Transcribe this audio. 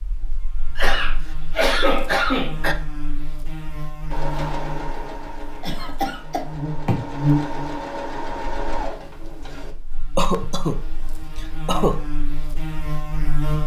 (no speech)